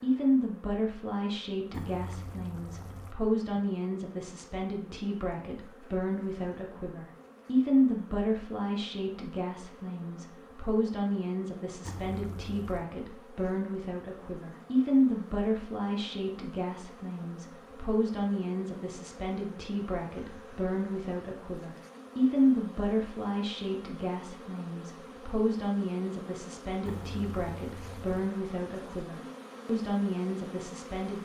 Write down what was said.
Even the butterfly-shaped gas flames posed on the ends of the suspended T-bracket burned without a quiver. Even the butterfly-shaped gas flames posed on the ends of the suspended T-bracket burned without a quiver. Even the butterfly-shaped gas flames posed on the ends of the suspended T-bracket burned without a quiver. Even the butterfly-shaped gas flames posed on the ends of the suspended T-bracket burned without a quiver. Posed on the ends of the suspended